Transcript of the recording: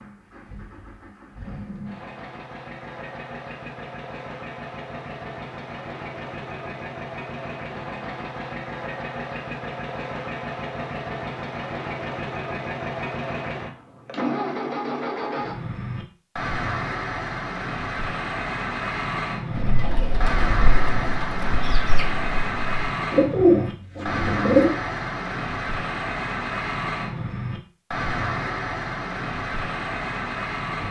(no speech)